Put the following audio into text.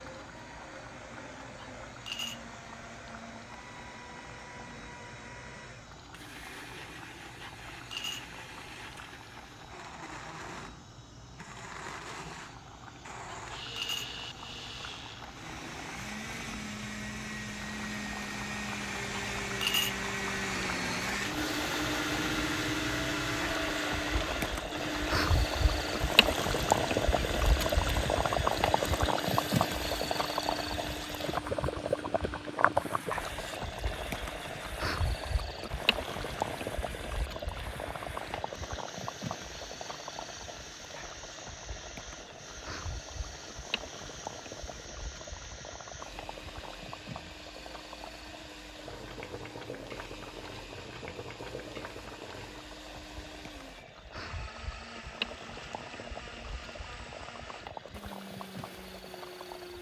(no speech)